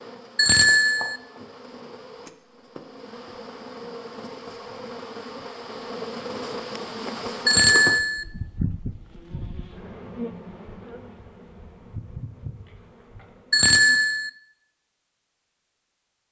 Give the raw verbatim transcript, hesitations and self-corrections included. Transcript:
(no speech)